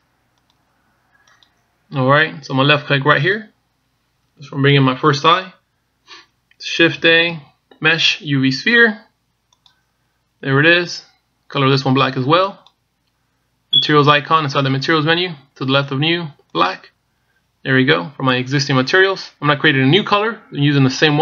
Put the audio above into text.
Alright, so I'm going to left click right here. Just bring in my first eye. Shift A, Mesh UV Sphere. There it is. Color this one black as well. Materials icon inside the materials menu. To the left of new, black. There we go. For my existing materials, I'm not creating a new color. I'm using the same one.